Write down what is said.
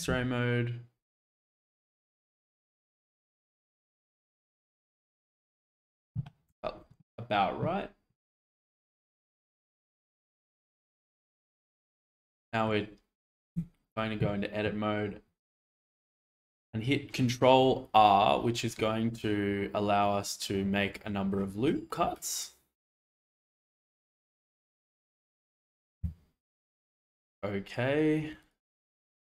X-ray mode. About right. Now we're going to go into edit mode and hit Control R, which is going to allow us to make a number of loop cuts. Okay.